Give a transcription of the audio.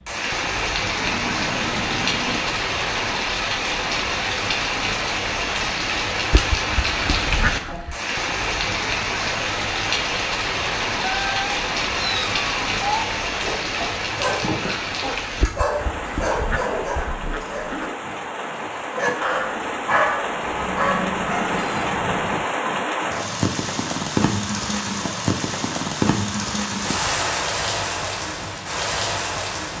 (no speech)